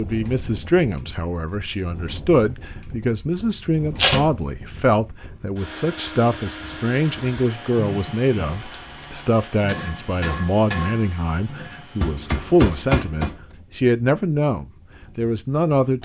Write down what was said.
would be Mrs. Stringham's. However, she understood, because Mrs. Stringham oddly felt that with such stuff as the strange English girl was made of, stuff that, in spite of Maud Manningham, who was full of sentiment, she had never known, there was none other